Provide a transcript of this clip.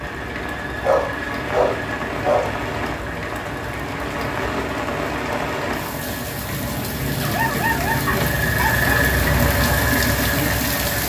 (no speech)